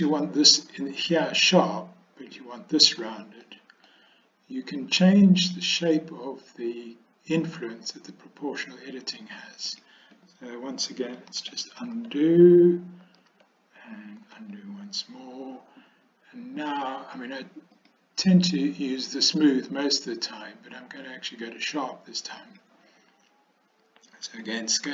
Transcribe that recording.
you want this in here sharp, but you want this rounded, you can change the shape of the influence that the proportional editing has. So once again, let's just undo and undo once more. And now, I tend to use the smooth most of the time, but I'm going to actually go to sharp this time. So again, scale